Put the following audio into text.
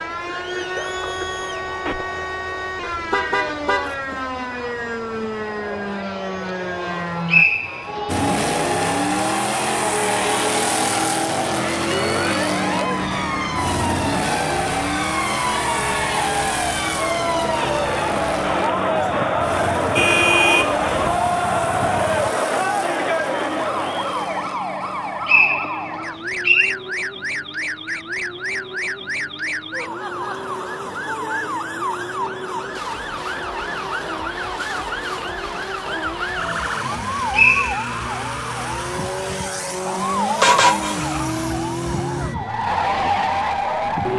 (no speech)